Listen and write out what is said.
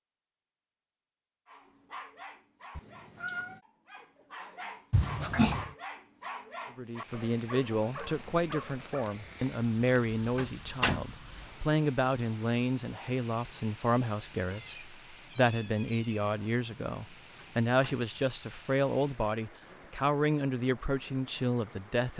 For the individual took quite different form in a merry, noisy child, playing about in lanes and haylofts and farmhouse garrets. That had been 80-odd years ago, and now she was just a frail old body, cowering under the approaching chill of the death